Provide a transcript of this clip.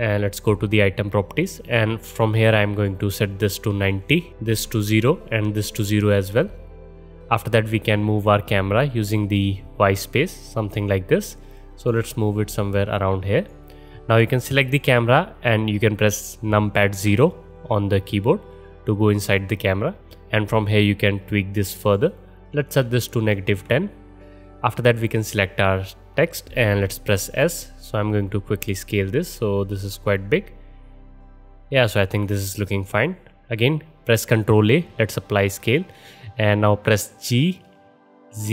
and let's go to the item properties, and from here I'm going to set this to 90, this to 0 and this to 0 as well. After that we can move our camera using the Y space, something like this. So let's move it somewhere around here. Now you can select the camera and you can press numpad 0 on the keyboard to go inside the camera, and from here you can tweak this further. Let's set this to -10. After that we can select our text and let's press S. So I'm going to quickly scale this, so this is quite big. Yeah, so I think this is looking fine. Again press Ctrl A, let's apply scale, and now press G, Z